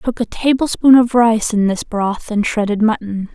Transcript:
Cook a tablespoon of rice in this broth and shredded mutton.